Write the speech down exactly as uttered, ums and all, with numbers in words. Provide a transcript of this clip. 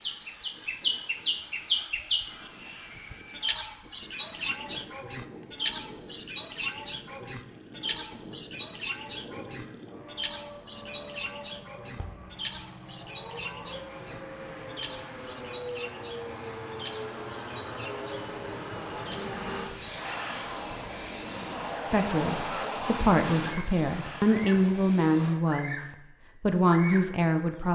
Petrol. The part was prepared. An amiable man he was, but one whose air would probably